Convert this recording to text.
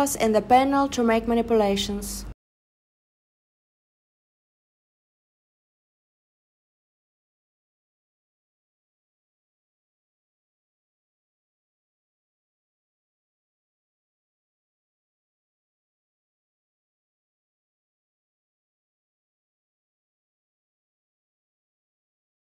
in the panel to make manipulations.